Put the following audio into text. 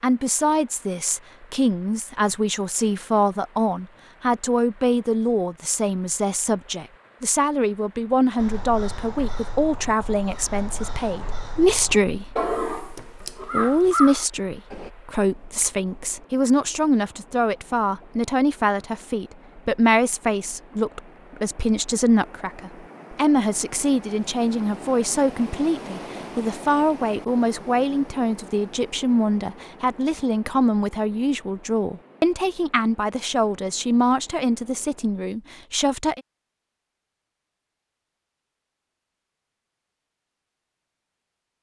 And besides this, kings, as we shall see farther on, had to obey the law the same as their subjects. The salary would be $100 per week with all travelling expenses paid. Mystery! All is mystery, croaked the Sphinx. He was not strong enough to throw it far, and it only fell at her feet, but Mary's face looked as pinched as a nutcracker. Emma had succeeded in changing her voice so completely that the faraway, almost wailing tones of the Egyptian wonder had little in common with her usual drawl. Then taking Anne by the shoulders, she marched her into the sitting room, shoved her